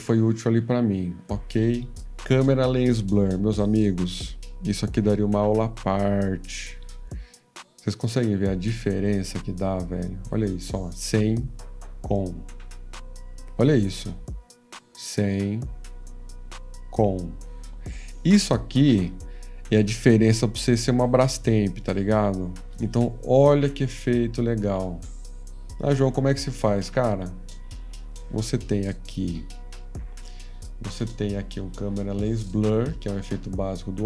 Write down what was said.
foi útil ali para mim, ok? Câmera Lens Blur, meus amigos, isso aqui daria uma aula à parte. Vocês conseguem ver a diferença que dá, velho? Olha isso, ó, 100 com. Olha isso, 100 com. Isso aqui é a diferença para você ser uma Brastemp, tá ligado? Então, olha que efeito legal. Ah, João, como é que se faz? Cara, você tem aqui um câmera Lens Blur, que é o efeito básico do